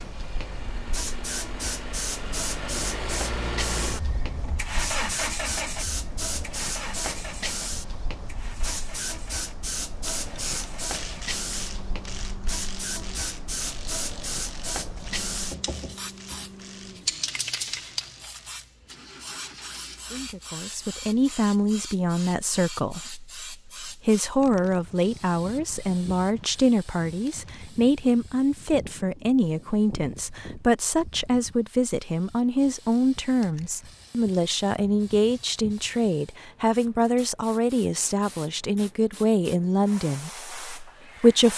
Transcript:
Intercourse with any families beyond that circle. His horror of late hours and large dinner parties made him unfit for any acquaintance, but such as would visit him on his own terms. Militia and engaged in trade, having brothers already established in a good way in London, which